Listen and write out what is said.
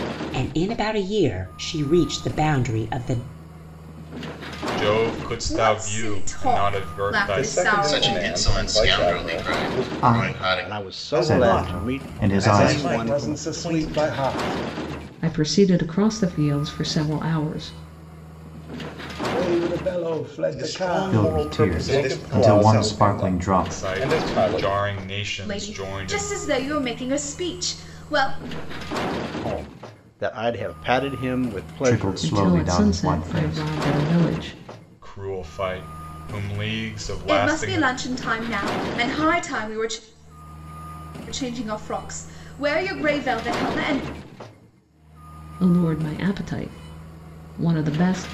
and in about a year she reached the boundary of the... Jove, couldst thou view and not avert thyself? Such an insolent scoundrel, he cried. And I was so glad to meet and his eyes wasn't so sweet by heart. I proceeded across the fields for several hours. Away with a bellow fled the car. Filled with tears, until one sparkling drop. And the jarring nations Lady, joined just as though you were making a speech. Well... Oh, that I'd have patted him with pleasure. Trickled slowly down his white face. I arrived at a village. Cruel fight, whom leagues of lasting... It must be luncheon time now, and high time we were changing our frocks. Wear your grey velvet helmet and... allured my appetite. One of the best